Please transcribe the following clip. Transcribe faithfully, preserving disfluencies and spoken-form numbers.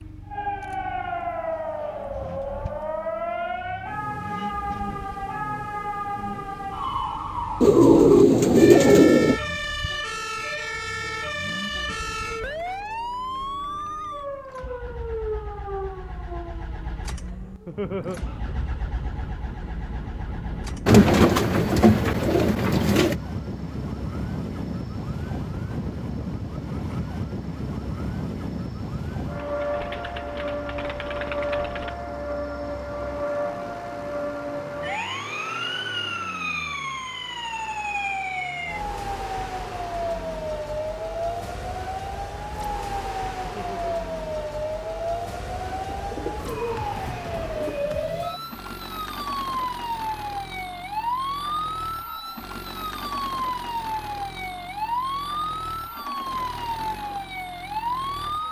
(no speech)